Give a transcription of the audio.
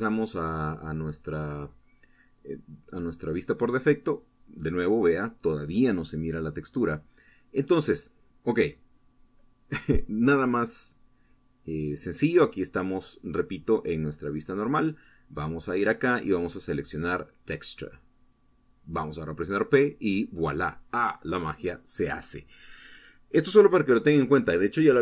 Pasamos a nuestra vista por defecto. De nuevo, vea, todavía no se mira la textura. Entonces, ok, nada más sencillo. Aquí estamos, repito, en nuestra vista normal. Vamos a ir acá y vamos a seleccionar Texture. Vamos ahora a presionar P y voilà. La magia se hace. Esto solo para que lo tengan en cuenta. De hecho, ya lo